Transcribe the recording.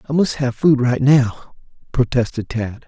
I must have food right now, protested Tad.